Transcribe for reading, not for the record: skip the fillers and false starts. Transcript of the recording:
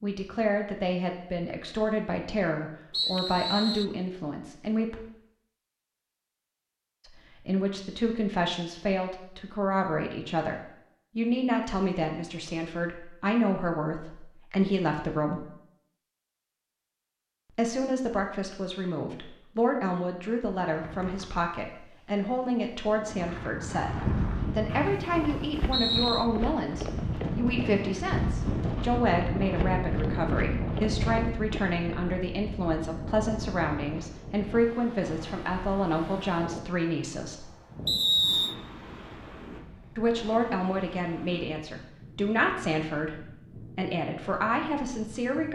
We declared that they had been extorted by terror or by undue influence, and we in which the two confessions failed to corroborate each other. You need not tell me that, Mr. Sanford. I know her worth. And he left the room. As soon as the breakfast was removed, Lord Elmwood drew the letter from his pocket and, holding it toward Sanford, said, "Then every time you eat one of your own melons, you eat 50 cents. Joed made a rapid recovery, his strength returning under the influence of pleasant surroundings and frequent visits from Ethel and Uncle John's 3 nieces. To which Lord Elmwood again made answer, "Do not, Sanford," and added, "for I have a sincere regard